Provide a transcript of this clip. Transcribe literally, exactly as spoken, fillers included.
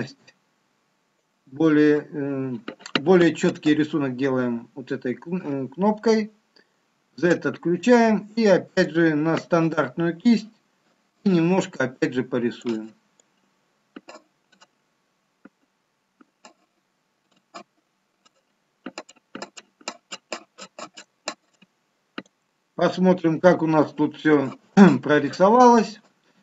более, более четкий рисунок делаем вот этой кнопкой. зет отключаем и опять же на стандартную кисть и немножко опять же порисуем. Посмотрим, как у нас тут все прорисовалось.